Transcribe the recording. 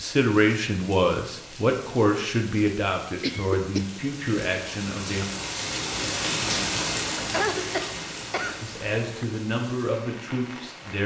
Consideration was what course should be adopted toward the future action of the as to the number of the troops